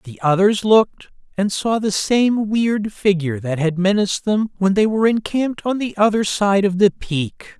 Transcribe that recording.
The others looked and saw the same weird figure that had menaced them when they were encamped on the other side of the peak.